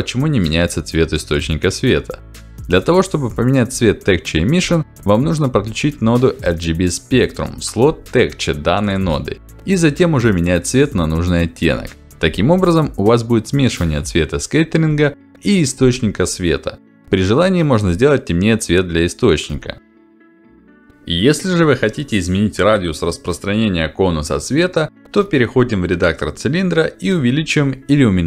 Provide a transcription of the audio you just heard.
Почему не меняется цвет источника света? Для того, чтобы поменять цвет Texture Emission, вам нужно подключить ноду RGB Spectrum в слот Texture данной ноды. И затем уже менять цвет на нужный оттенок. Таким образом, у вас будет смешивание цвета скейтеринга и источника света. При желании можно сделать темнее цвет для источника. Если же вы хотите изменить радиус распространения конуса света, то переходим в редактор цилиндра и увеличиваем или уменьшаем